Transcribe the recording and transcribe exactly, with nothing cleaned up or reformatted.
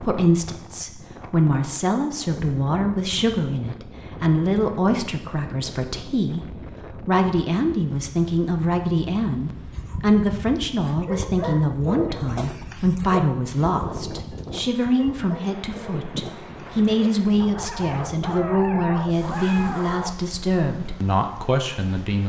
For instance, when Marcella served water with sugar in it and little oyster crackers for tea, Raggedy Andy was thinking of Raggedy Ann, and the French doll was thinking of one time when Fido was lost. Shivering from head to foot, he made his way upstairs into the room where he had been last disturbed. Not question the demon